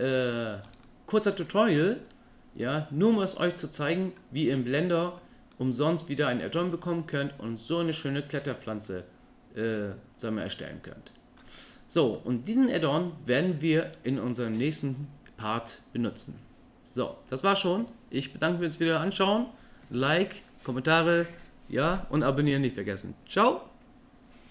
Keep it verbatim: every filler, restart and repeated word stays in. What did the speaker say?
äh, kurzer Tutorial, ja, nur um es euch zu zeigen, wie ihr im Blender umsonst wieder ein Add-on bekommen könnt und so eine schöne Kletterpflanze äh, sagen wir, erstellen könnt. So, und diesen Add-on werden wir in unserem nächsten Part benutzen. So, das war's schon. Ich bedanke mich fürs Video anschauen. Like, Kommentare, ja, und abonnieren nicht vergessen. Ciao!